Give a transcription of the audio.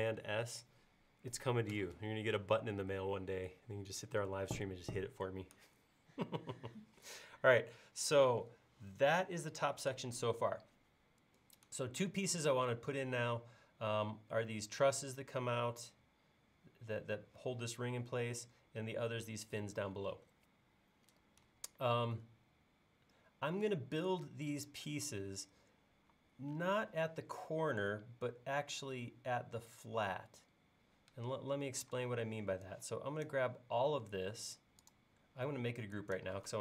and S, it's coming to you. You're gonna get a button in the mail one day, and you can just sit there on live stream and just hit it for me. All right, so that is the top section so far. So 2 pieces I want to put in now are these trusses that come out that hold this ring in place, and the others, these fins down below. I'm gonna build these pieces not at the corner, but actually at the flat. And let me explain what I mean by that. So I'm gonna grab all of this. I'm gonna make it a group right now because